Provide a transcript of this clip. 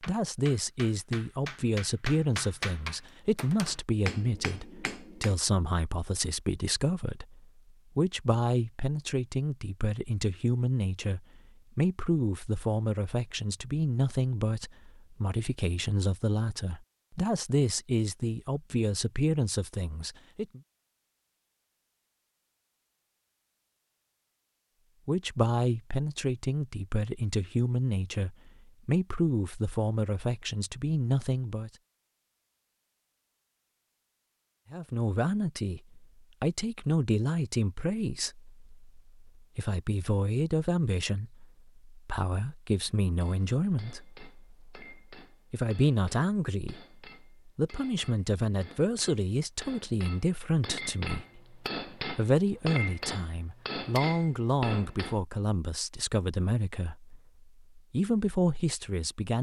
Thus this is the obvious appearance of things, it must be admitted, till some hypothesis be discovered, which by penetrating deeper into human nature may prove the former affections to be nothing but modifications of the latter. Thus this is the obvious appearance of things, which by penetrating deeper into human nature may prove the former affections to be nothing but. I have no vanity, I take no delight in praise. If I be void of ambition, power gives me no enjoyment. If I be not angry, the punishment of an adversary is totally indifferent to me. A very early time, long before Columbus discovered America, even before histories began